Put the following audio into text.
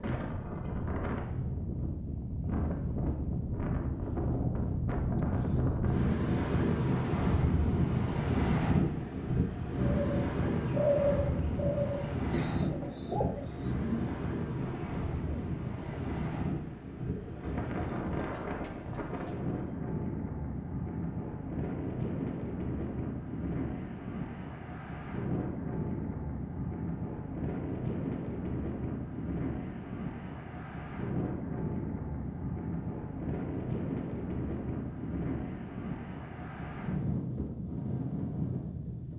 (no speech)